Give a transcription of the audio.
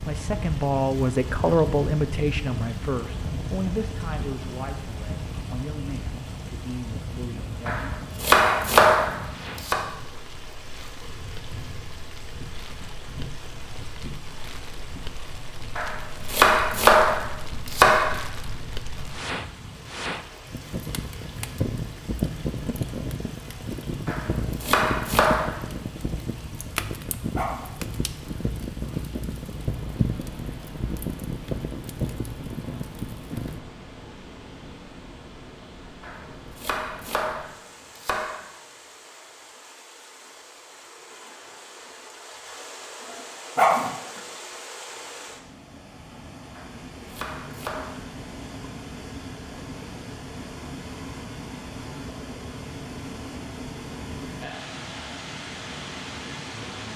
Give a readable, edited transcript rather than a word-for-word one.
My second ball was a colorable imitation of my first. Only this time it was widespread. A young man, the dean was William Decker.